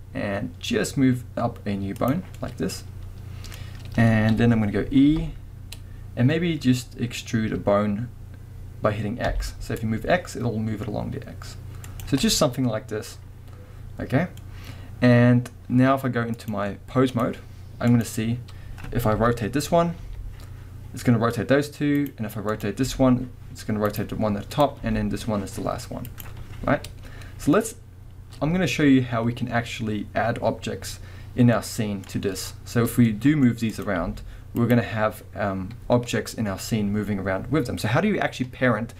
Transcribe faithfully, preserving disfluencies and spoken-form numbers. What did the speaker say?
and just move up a new bone like this. And then I'm going to go E, and maybe just extrude a bone by hitting X. So if you move X, it'll move it along the X. So just something like this. Okay. And now if I go into my pose mode, I'm going to see if I rotate this one, it's going to rotate those two, and if I rotate this one, it's going to rotate the one at the top, and then this one is the last one, right? So let's, I'm going to show you how we can actually add objects in our scene to this. So if we do move these around, we're going to have um, objects in our scene moving around with them. So how do you actually parent